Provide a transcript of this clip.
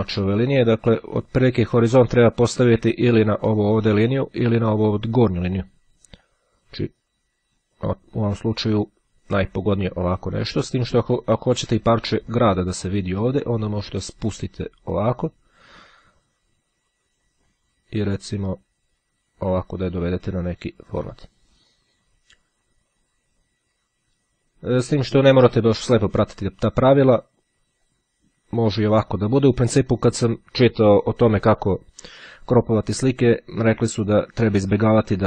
ove linije, dakle otprilike horizont treba postaviti ili na ovu ovdje liniju ili na ovu gornju liniju. Znači, u ovom slučaju najpogodnije ovako nešto, s tim što ako hoćete i parče grada da se vidi ovdje, onda možete spustiti ovako i recimo ovako da je dovedete na neki format. S tim što ne morate baš slepo pratiti ta pravila, može i ovako da bude. U principu kad sam čitao o tome kako kropovati slike, rekli su da treba izbjegavati da